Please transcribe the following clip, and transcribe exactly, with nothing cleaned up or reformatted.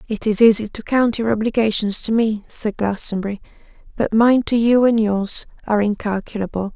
"It is easy to count your obligations to me," said Glastonbury, "but mine to you and yours are incalculable."